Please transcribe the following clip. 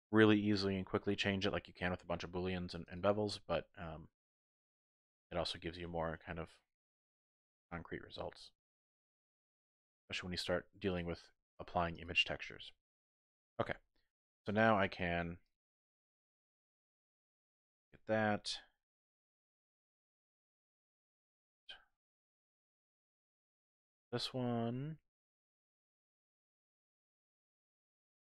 really easily and quickly change it like you can with a bunch of booleans and bevels, but it also gives you more kind of concrete results, especially when you start dealing with applying image textures. Okay, so now I can get that. This one.